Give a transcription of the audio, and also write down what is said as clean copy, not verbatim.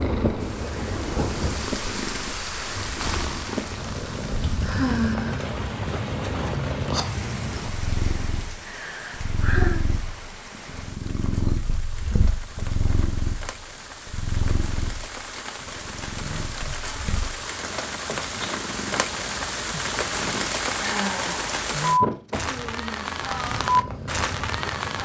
(no speech)